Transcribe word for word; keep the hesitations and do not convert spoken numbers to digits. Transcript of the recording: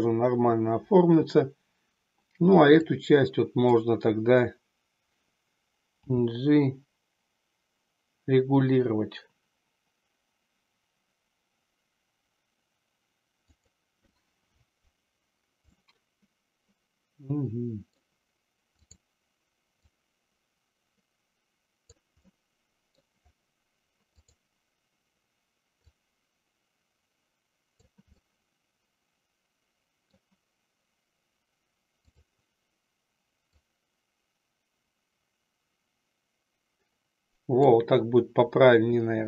нормально оформится. Ну, а эту часть вот можно тогда G регулировать. Угу. Во, вот так будет поправильнее, наверное.